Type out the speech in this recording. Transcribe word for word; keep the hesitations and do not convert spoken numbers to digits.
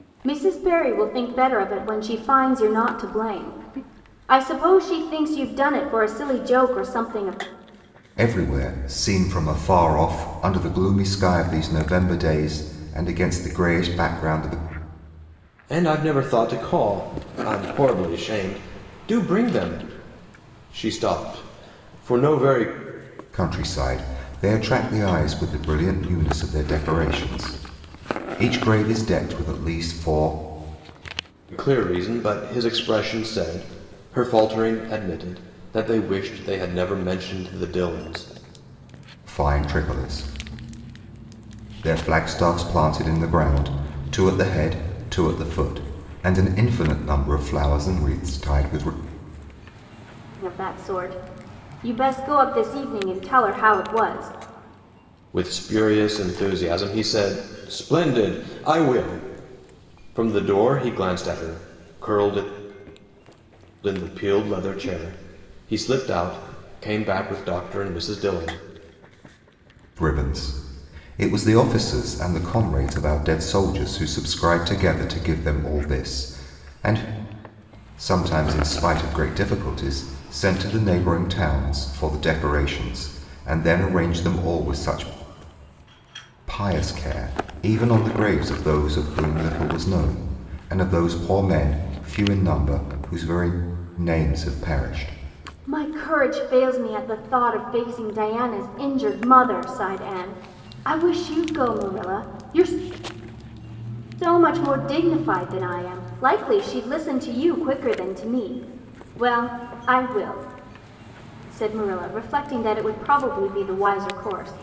Missus Perry will think better of it when she finds you're not to blame. I suppose she thinks you've done it for a silly joke or something. Everywhere, seen from afar off, under the gloomy sky of these November days, and against the greyish background of the... And I've never thought to call. I'm horribly ashamed. Do bring them. She stopped. For no very... countryside, they attract the eyes with the brilliant newness of their decorations. Each grave is decked with at least four... A clear reason, but his expression said, her faltering admitted, that they wished they had never mentioned the Dillons. Fine tricolors. Their flagstaffs planted in the ground, two at the head, two at the foot, and an infinite number of flowers and wreaths tied with... of that sort. You best go up this evening and tell her how it was. With spurious enthusiasm, he said, "Splendid, I will." From the door, he glanced at her, curled it in the peeled leather chair. He slipped out, came back with Doctor and Missus Dillon. Ribbons. It was the officers and the comrades of our dead soldiers who subscribed together to give them all this, and, sometimes in spite of great difficulties, sent to the neighbouring towns for the decorations, and then arranged them all with such pious care, even on the graves of those of whom little was known, and of those poor men, few in number, whose very names have perished. My courage fails me at the thought of facing Diana's injured mother, sighed Anne. I wish you'd go, Marilla. You're so much more dignified than I am. Likely she'd listen to you quicker than to me. Well, I will, said Marilla, reflecting that it would probably be the wiser course.